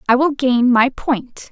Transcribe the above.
I will gain my point.